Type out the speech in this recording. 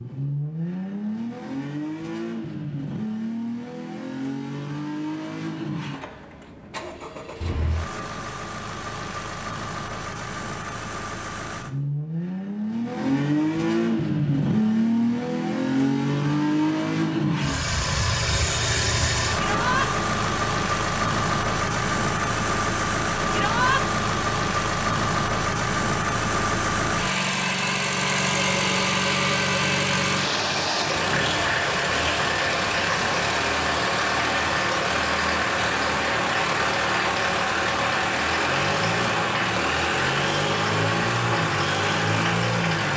(no speech)